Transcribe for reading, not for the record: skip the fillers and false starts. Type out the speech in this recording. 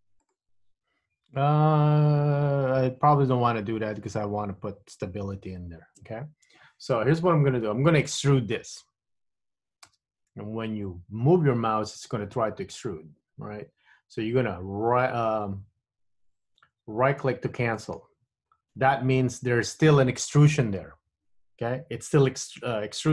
I probably don't want to do that because I want to put stability in there, okay? So here's what I'm going to do. I'm going to extrude this. And when you move your mouse, it's going to try to extrude, right? So you're going to right-click to cancel. That means there's still an extrusion there, okay? It's still extruding.